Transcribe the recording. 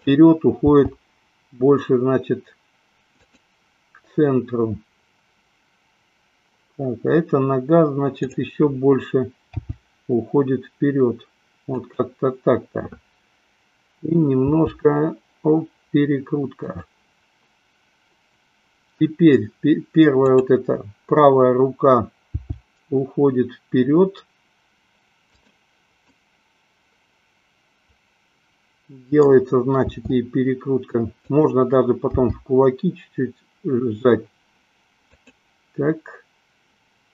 вперед уходит больше, значит, к центру. Так, а эта нога, значит, еще больше уходит вперед. Вот как-то так-то. И немножко перекрутка. Теперь первая вот эта правая рука уходит вперед. Делается, значит, ей перекрутка. Можно даже потом в кулаки чуть-чуть сжать. Так.